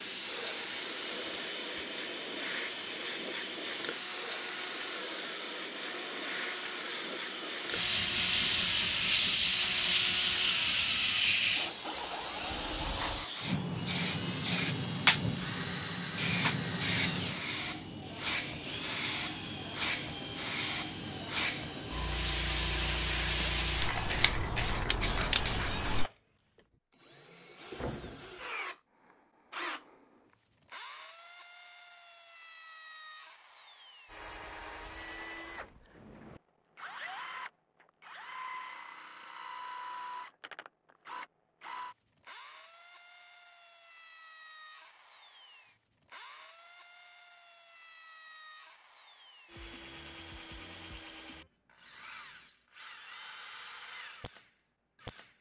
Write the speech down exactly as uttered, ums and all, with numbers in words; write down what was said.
(no speech)